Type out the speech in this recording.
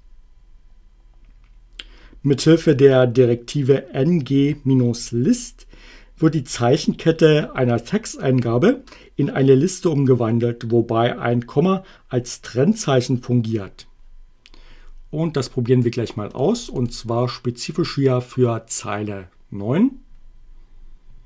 Mithilfe der Direktive ng-list wird die Zeichenkette einer Texteingabe in eine Liste umgewandelt, wobei ein Komma als Trennzeichen fungiert. Und das probieren wir gleich mal aus, und zwar spezifisch hier für Zeile 9.